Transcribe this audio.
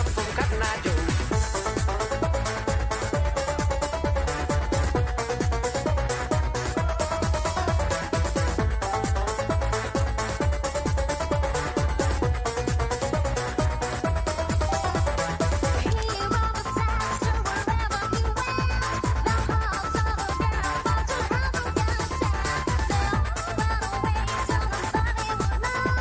(no speech)